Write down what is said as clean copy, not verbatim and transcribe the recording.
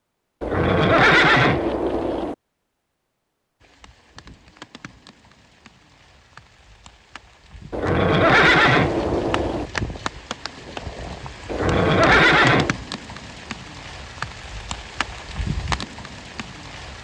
(no speech)